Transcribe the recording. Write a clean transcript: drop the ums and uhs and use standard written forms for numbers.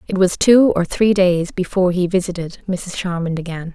It was 2 or 3 days before he visited Mrs. Charmond again.